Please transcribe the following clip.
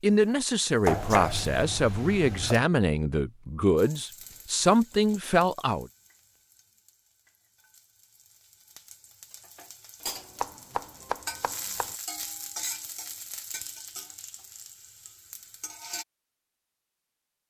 In the necessary process of re-examining the goods, something fell out.